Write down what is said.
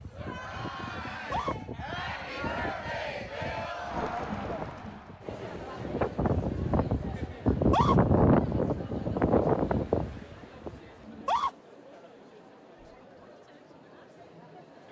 (no speech)